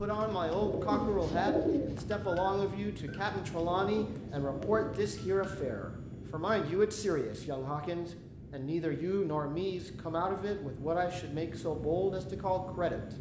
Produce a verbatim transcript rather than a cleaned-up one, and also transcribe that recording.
Put on my old cockerel hat and step along of you to Captain Trelawney and report this here affair. For mind you, it's serious, young Hawkins, and neither you nor me's come out of it with what I should make so bold as to call credit.